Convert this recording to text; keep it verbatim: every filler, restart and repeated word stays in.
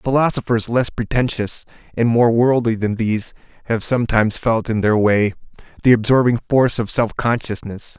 Philosophers less pretentious and more worldly than these have sometimes felt in their way the absorbing force of self-consciousness.